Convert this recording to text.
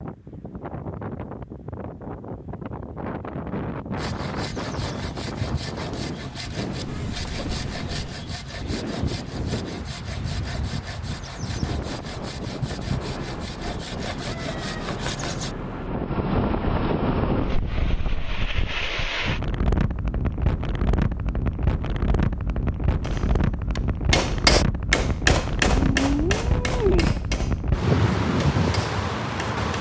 (no speech)